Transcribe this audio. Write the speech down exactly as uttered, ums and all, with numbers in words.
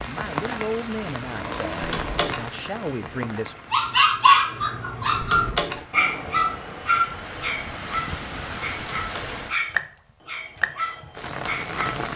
My little old man and I, boy. Now shall we bring this